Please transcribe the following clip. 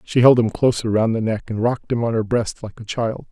She held him closer around the neck and rocked him on her breast like a child.